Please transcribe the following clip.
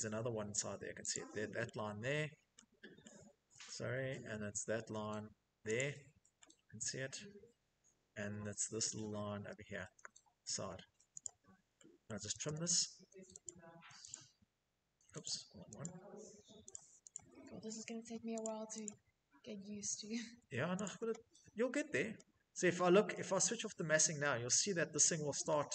another one inside there. I can see it there, that line there. Sorry, and it's that line there. You can see it. And it's this little line over here, side. I'll just trim this. Oops, one. Well, this is going to take me a while to get used to. Yeah, no, you'll get there. So if I switch off the massing now, you'll see that this thing will start